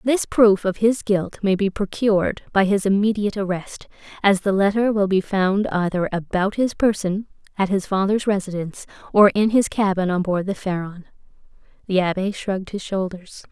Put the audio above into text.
This proof of his guilt may be procured by his immediate arrest, as the letter will be found either about his person, at his father's residence, or in his cabin on board the Pharaon. The Abbé shrugged his shoulders.